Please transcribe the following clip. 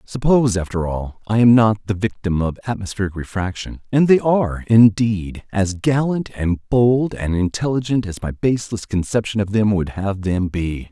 Suppose, after all, I am not the victim of atmospheric refraction, and they are, indeed, as gallant and bold and intelligent as my baseless conception of them would have them be.